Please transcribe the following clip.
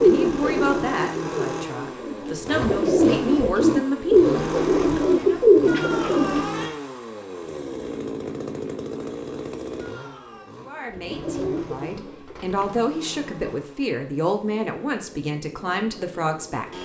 You worry about that, replied Trot. The snow ghosts hate me worse than the people. You are, mate, he replied. And although he shook a bit with fear, the old man at once began to climb to the frog's back.